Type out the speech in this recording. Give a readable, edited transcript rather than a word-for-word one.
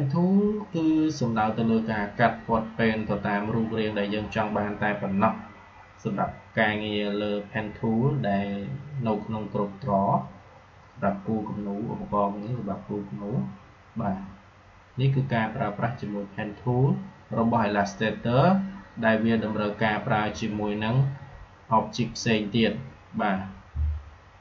thú cứ sum đào từ lừa cả cắt vọt pen tổ tam rùa riêng đại dân trong bàn tay phần nọ sum đập cài nghe lừa pen thú để nấu nông cột tró đập cu cùng nú ở con những đập cu cùng nú bà ní cứ cài pra pra chỉ một pen thú rồi bỏ là stator đại viên đầm rờ cài pra chỉ một nắng học chip xây tiền bà